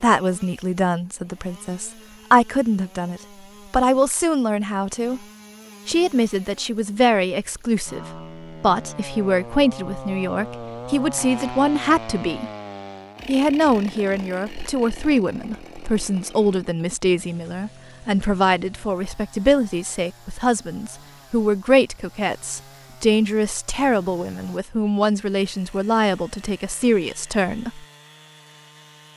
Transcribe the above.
"That was neatly done," said the princess. "I couldn't have done it, but I will soon learn how to." She admitted that she was very exclusive, but if he were acquainted with New York, he would see that one had to be. He had known here in Europe 2 or 3 women, persons older than Miss Daisy Miller, and provided for respectability's sake with husbands, who were great coquettes, dangerous, terrible women with whom one's relations were liable to take a serious turn.